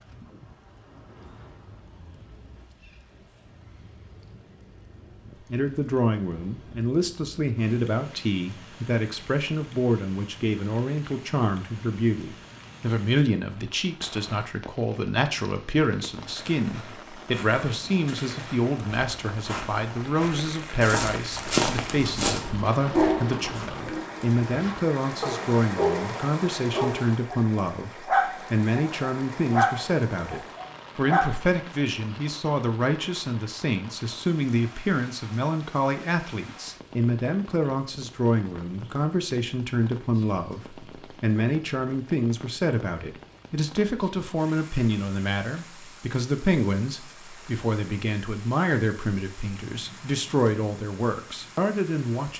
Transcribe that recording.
Entered the drawing room, and listlessly handed about tea, with that expression of boredom which gave an oriental charm to her beauty. The vermilion of the cheeks does not recall the natural appearance of the skin. It rather seems as if the old master has applied the roses of paradise to the faces of the mother and the child. In Madame Clarence's drawing room the conversation turned upon love, and many charming things were said about it. For in prophetic vision he saw the righteous and the saints assuming the appearance of melancholy athletes. In Madame Clarence's drawing room the conversation turned upon love, and many charming things were said about it. It is difficult to form an opinion on the matter, because the Penguins, before they began to admire their primitive painters, destroyed all their works. Guarded and watched